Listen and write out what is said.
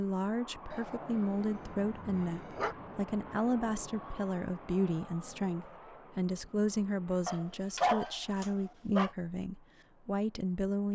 large, perfectly molded throat and neck, like an alabaster pillar of beauty and strength, and disclosing her bosom just to its shadowy incurving, white and billowing